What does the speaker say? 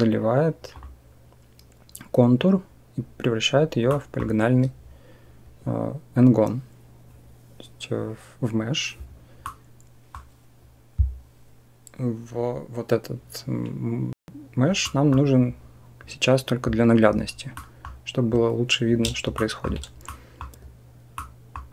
заливает контур и превращает ее в полигональный энгон, в меш. Вот этот меш нам нужен сейчас только для наглядности, чтобы было лучше видно, что происходит.